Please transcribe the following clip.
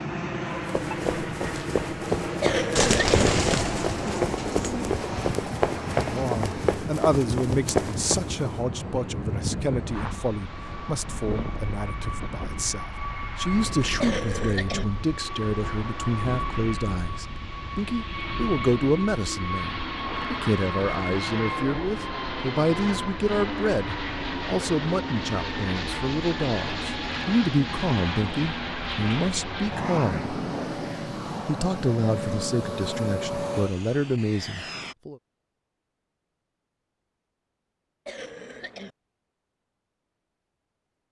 And others were mixed in such a hodgepodge of rascality and folly must form a narrative by itself. She used to shriek with rage when Dick stared at her between half-closed eyes. "Pinky, we will go to a medicine man. We can't have our eyes interfered with, for by these we get our bread. Also mutton chop bones for little dogs. You need to be calm, Pinky. You must be calm." He talked aloud for the sake of distraction, wrote a letter to Maisie.